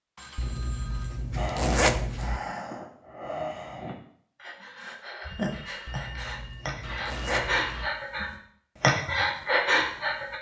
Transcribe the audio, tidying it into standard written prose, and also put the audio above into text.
(no speech)